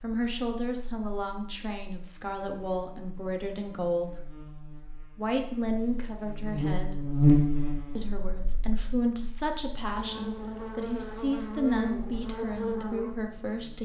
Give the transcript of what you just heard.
From her shoulders hung a long train of scarlet wool embroidered in gold. White linen covered her head, her words, and flew into such a passion that he seized the nun, beat her, and threw her first